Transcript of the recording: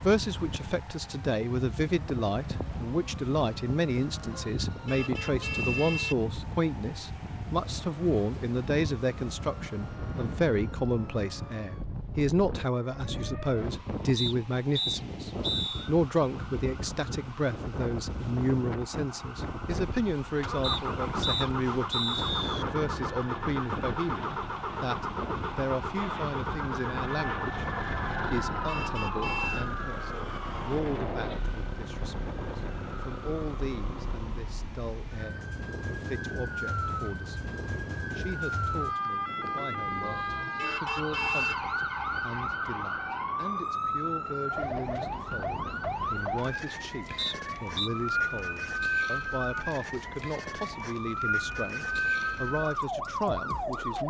Verses which affect us today with a vivid delight, and which delight in many instances may be traced to the one source, quaintness, must have worn in the days of their construction a very commonplace air. He is not, however, as you suppose, dizzy with magnificence, nor drunk with the ecstatic breath of those innumerable censers. His opinion, for example, of Sir Henry Wotton's verses on the Queen of Bohemia, that there are few finer things in our language, is untenable and also rolled about with disrespect. From all these and this dull air, fit object for dispute, she hath taught me by her might to draw comfort and delight, and its pure virgin limbs to fold in whitest cheeks of lilies cold. By a path which could not possibly lead him astray, arrived at a triumph which is